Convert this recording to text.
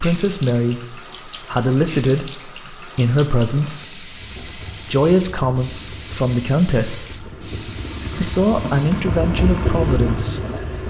Princess Mary had elicited, in her presence, joyous comments from the Countess, who saw an intervention of Providence